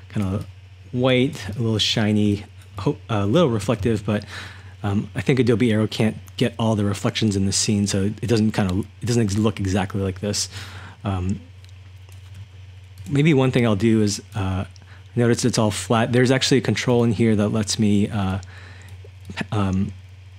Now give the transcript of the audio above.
kind of white, a little shiny, a little reflective, but I think Adobe Aero can't get all the reflections in the scene, so it doesn't look exactly like this. Maybe one thing I'll do is notice it's all flat. There's actually a control in here that lets me